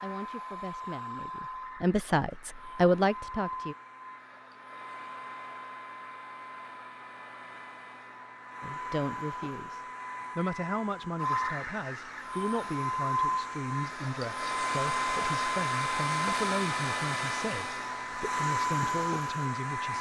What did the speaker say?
I want you for best man, maybe. And besides, I would like to talk to you. Don't refuse. No matter how much money this type has, he will not be inclined to extremes in dress, so that his fame came not alone from the things he said, but from the stentorian tones in which he